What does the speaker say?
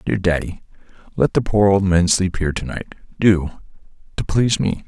Dear Daddy, let the poor old men sleep here tonight. Do, to please me.